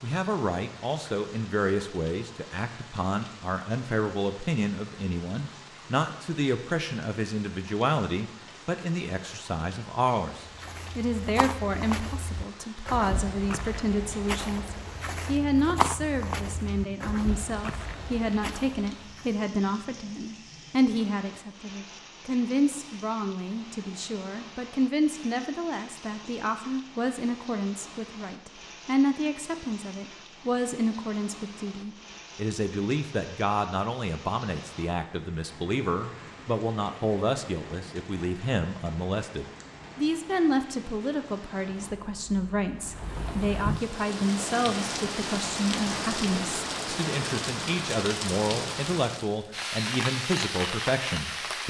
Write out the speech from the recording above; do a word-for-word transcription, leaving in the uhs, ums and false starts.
We have a right also in various ways to act upon our unfavorable opinion of anyone, not to the oppression of his individuality, but in the exercise of ours. It is therefore impossible to pause over these pretended solutions. He had not served this mandate on himself. He had not taken it. It had been offered to him, and he had accepted it. Convinced wrongly, to be sure, but convinced nevertheless that the offer was in accordance with right, and that the acceptance of it was in accordance with duty. It is a belief that God not only abominates the act of the misbeliever, but will not hold us guiltless if we leave him unmolested. These men left to political parties the question of rights. They occupied themselves with the question of happiness. Took interest in each other's moral, intellectual, and even physical perfection.